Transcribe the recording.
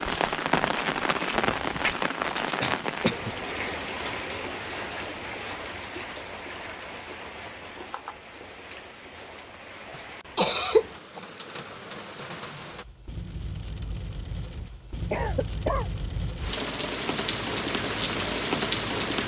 (no speech)